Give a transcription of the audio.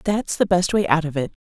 That's the best way out of it.